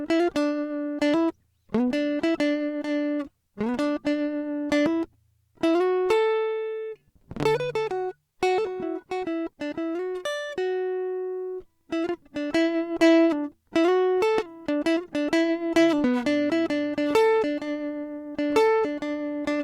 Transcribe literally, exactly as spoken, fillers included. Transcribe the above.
(no speech)